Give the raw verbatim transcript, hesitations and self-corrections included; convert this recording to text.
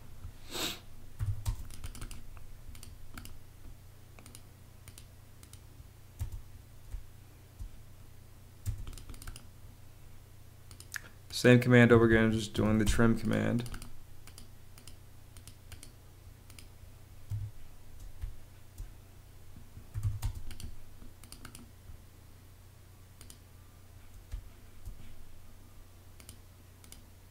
Same command over again, just doing the trim command.